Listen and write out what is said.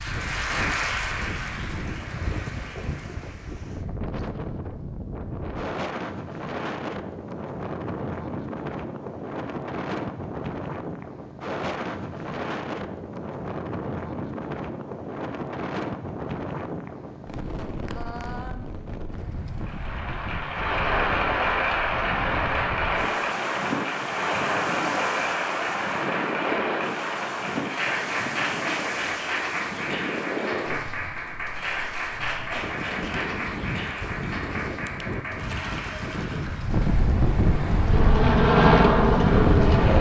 (no speech)